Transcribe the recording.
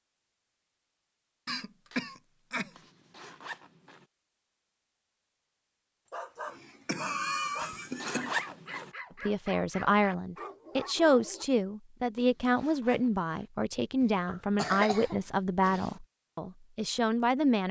The affairs of Ireland. It shows, too, that the account was written by or taken down from an eyewitness of the battle, is shown by the manner